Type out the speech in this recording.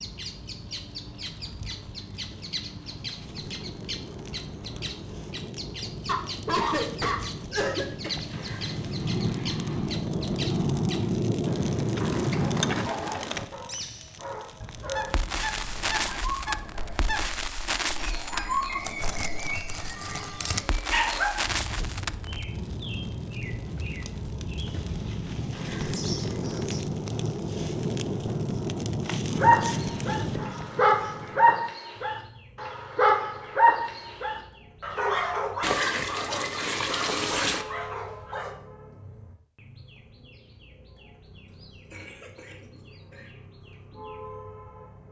(no speech)